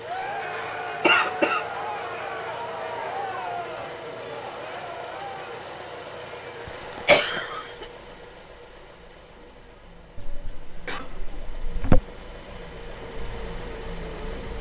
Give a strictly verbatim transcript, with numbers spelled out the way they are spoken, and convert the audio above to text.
(no speech)